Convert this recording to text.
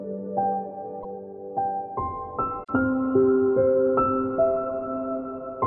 (no speech)